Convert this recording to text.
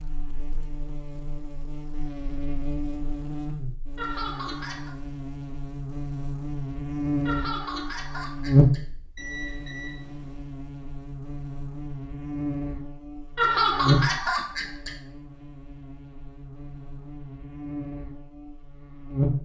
(no speech)